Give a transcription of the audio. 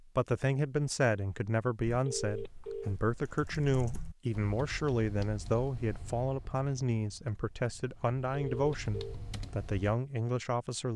But the thing had been said and could never be unsaid, and Bertha Kircher knew, even more surely than as though he had fallen upon his knees and protested undying devotion, that the young English officer